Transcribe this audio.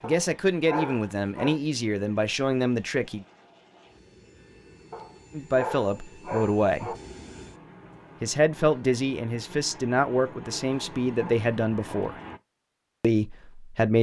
I guess I couldn't get even with them any easier than by showing them the trick he by Philip rode away. His head felt dizzy, and his fists did not work with the same speed that they had done before. He had made